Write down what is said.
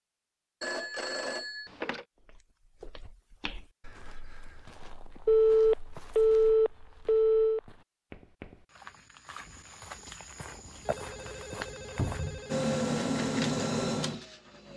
(no speech)